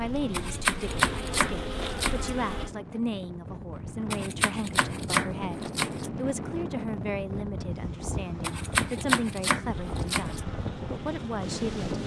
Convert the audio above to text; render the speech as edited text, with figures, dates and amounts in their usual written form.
My lady was too difficult to escape, but she laughed like the neighing of a horse and waved her handkerchief above her head. It was clear to her very limited understanding that something very clever had been done, but what it was she had yet to